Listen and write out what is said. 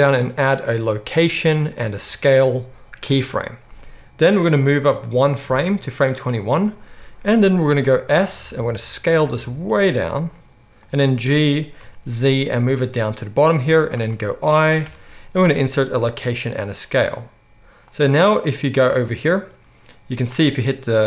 down and add a location and a scale keyframe. Then we're going to move up 1 frame to frame 21, and then we're going to go S, and we're going to scale this way down, and then G, Z, and move it down to the bottom here, and then go I, and we're going to insert a location and a scale. So now if you go over here, you can see if you hit the